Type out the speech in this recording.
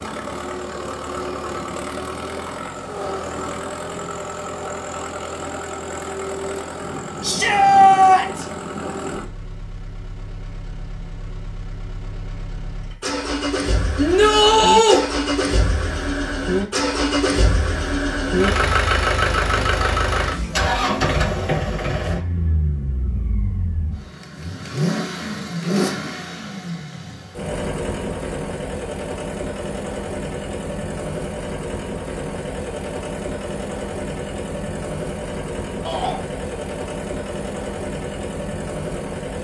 (no speech)